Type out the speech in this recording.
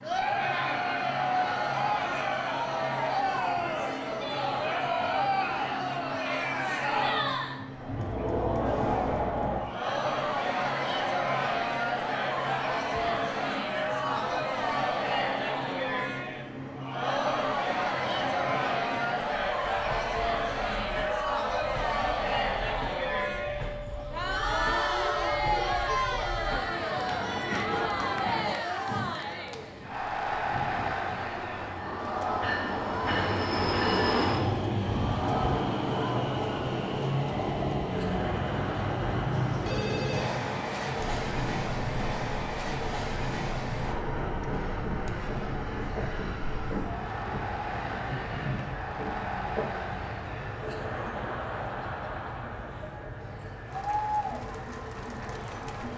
(no speech)